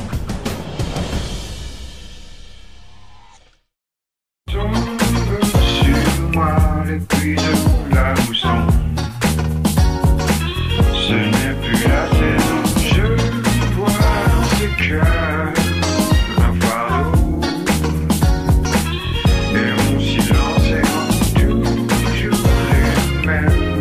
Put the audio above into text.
(no speech)